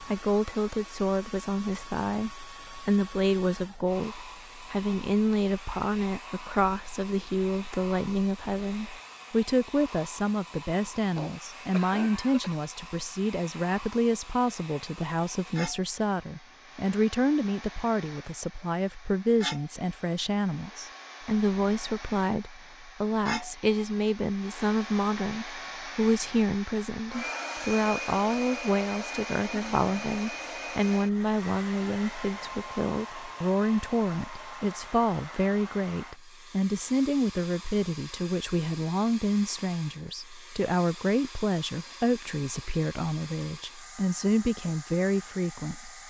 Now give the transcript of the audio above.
A gold-hilted sword was on his thigh, and the blade was of gold, having inlaid upon it a cross of the hue of the lightning of heaven. We took with us some of the best animals, and my intention was to proceed as rapidly as possible to the house of Mr. Sutter, and return to meet the party with a supply of provisions and fresh animals. And the voice replied, "Alas, it is Mabon, the son of Modron, who is here imprisoned." Throughout all of Wales did Arthur follow him, and one by one the young pigs were killed. Roaring torrent, its fall very great, and descending with a rapidity to which we had long been strangers. To our great pleasure, oak trees appeared on the ridge, and soon became very frequent.